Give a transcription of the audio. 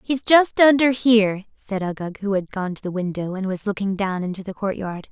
"He's just under here," said Uggug, who had gone to the window and was looking down into the courtyard.